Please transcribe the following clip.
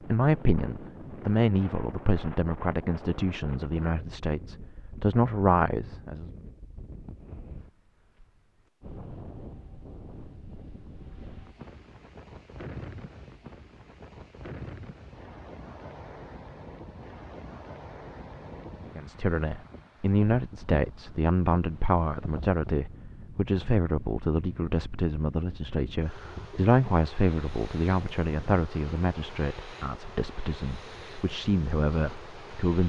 In my opinion, the main evil of the present democratic institutions of the United States does not arise as against tyranny. In the United States, the unbounded power of the majority, which is favorable to the legal despotism of the legislature, is likewise favorable to the arbitrary authority of the magistrate. Arts of despotism, which seem, however, to have been